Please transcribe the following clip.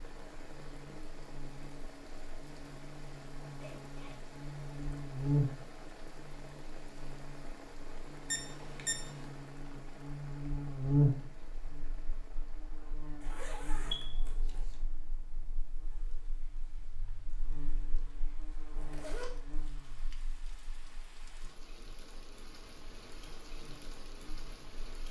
(no speech)